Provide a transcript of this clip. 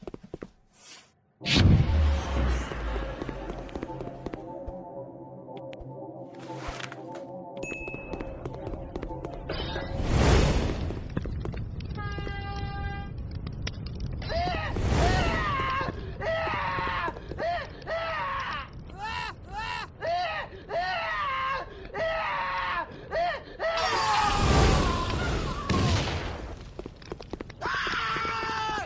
(no speech)